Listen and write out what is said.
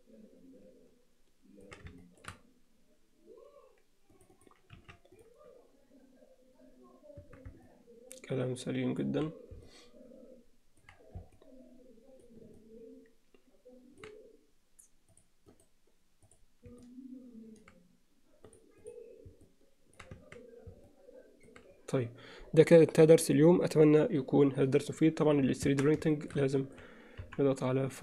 كلام سليم جدا. طيب ده كده درس اليوم، اتمنى يكون هذا الدرس مفيد. طبعا ال 3D printing لازم نضغط على